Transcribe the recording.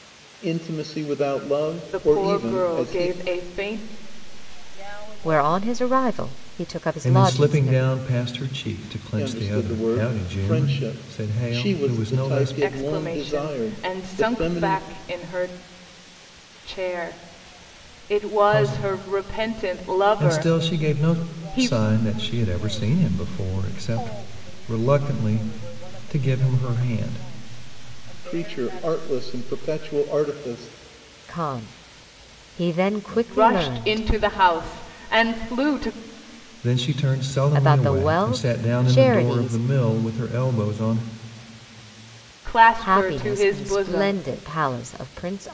intimacy without love, or even as gave a faint. Where on his arrival, he took up his lodgings. And then slipping down past her cheek to clench the other. Howdy, Jim. Friendship. Said Hale. She was no less exclamation, and sunk back in her chair. It was her repentant lover. And still she gave no sign that she had ever seen him before, except reluctantly to give him her hand. Creature artless in perpetual artifice. Calm. He then quickly rushed into the house and flew to. Then she turned sullenly away and sat down in the door of the mill with her elbows on. Clasped her to his bosom. Splendid palace of Prince